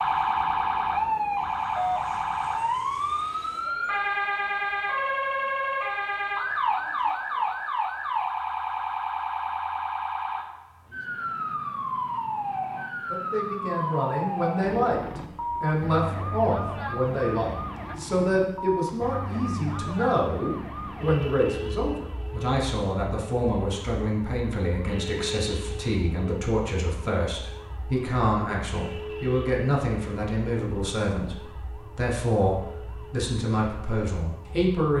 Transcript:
But they began running when they liked, and left off when they liked, so that it was not easy to know when the race was over. But I saw that the former was struggling painfully against excessive fatigue and the tortures of thirst. Be calm, Axel. You will get nothing from that immovable servant. Therefore, listen to my proposal. Caper